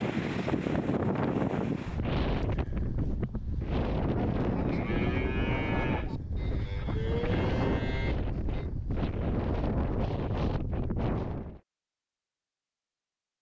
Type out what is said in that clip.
(no speech)